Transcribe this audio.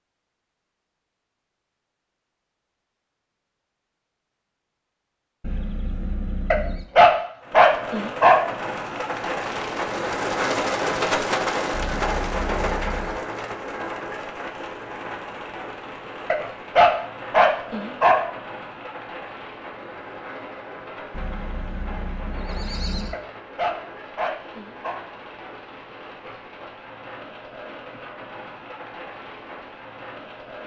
(no speech)